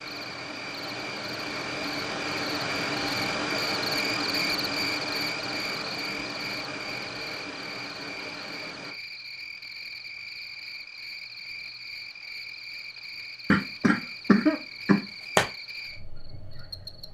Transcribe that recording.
(no speech)